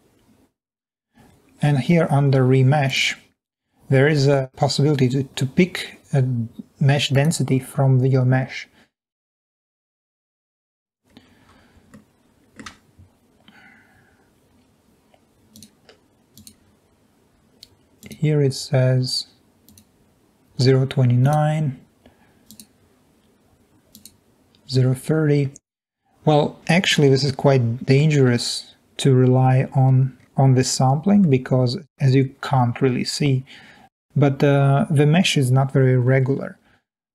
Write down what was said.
And here under Remesh, there is a possibility to pick a mesh density from your mesh. Here it says 0.29, 0.30. Well, actually this is quite dangerous to rely on this sampling, because as you can't really see, but the mesh is not very regular.